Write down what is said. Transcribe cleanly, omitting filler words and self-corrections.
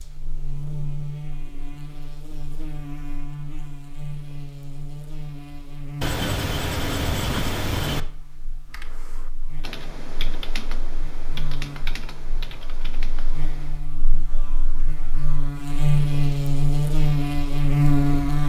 (no speech)